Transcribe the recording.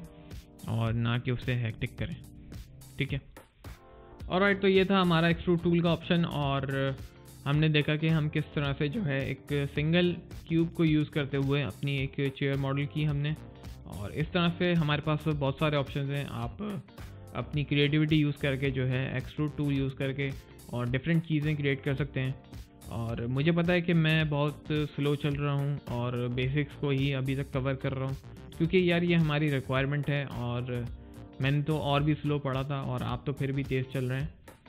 और ना कि उसे हेक्टिक करें, ठीक है। ऑलराइट, तो ये था हमारा एक्सट्रूड टूल का ऑप्शन, और हमने देखा कि हम किस तरह से जो है एक सिंगल क्यूब को यूज़ करते हुए अपनी एक चेयर मॉडल की हमने, और इस तरह से हमारे पास बहुत सारे ऑप्शंस हैं। आप अपनी क्रिएटिविटी यूज़ करके जो है एक्सट्रूड टूल यूज़ करके और डिफरेंट चीज़ें क्रिएट कर सकते हैं। और मुझे पता है कि मैं बहुत स्लो चल रहा हूँ और बेसिक्स को ही अभी तक कवर कर रहा हूँ, क्योंकि यार ये हमारी रिक्वायरमेंट है, और मैंने तो और भी स्लो पढ़ा था और आप तो फिर भी तेज़ चल रहे हैं।